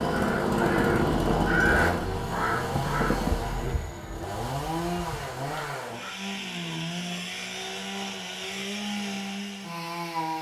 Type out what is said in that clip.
(no speech)